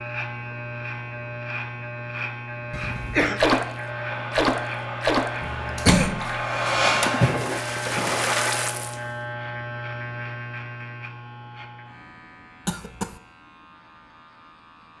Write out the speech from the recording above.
(no speech)